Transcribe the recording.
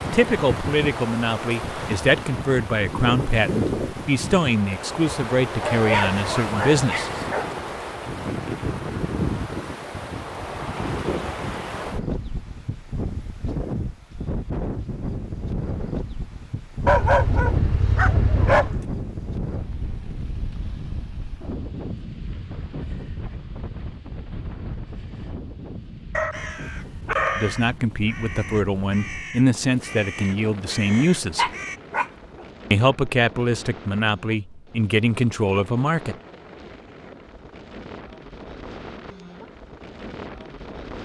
Typical political monopoly is that conferred by a crown patent bestowing the exclusive right to carry on a certain business. Does not compete with the fertile one in the sense that it can yield the same uses. They help a capitalistic monopoly in getting control of a market.